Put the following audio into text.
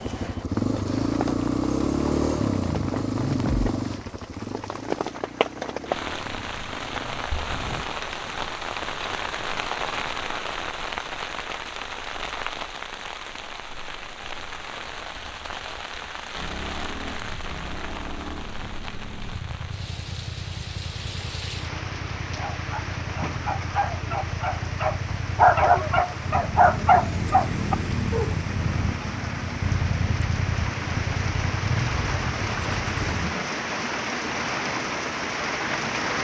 (no speech)